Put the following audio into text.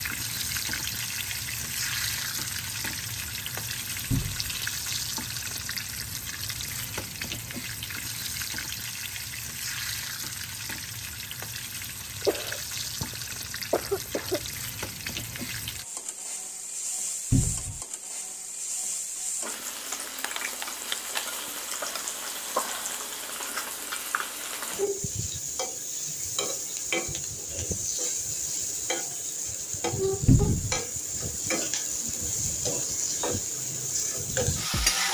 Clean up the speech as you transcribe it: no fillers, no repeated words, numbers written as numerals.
(no speech)